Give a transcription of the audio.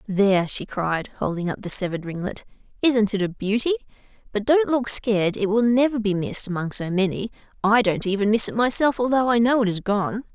"There," she cried, holding up the severed ringlet. "Isn't it a beauty? But don't look scared, it will never be missed among so many. I don't even miss it myself, although I know it is gone."